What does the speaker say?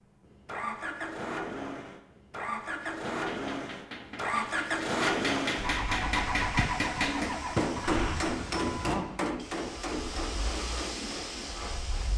(no speech)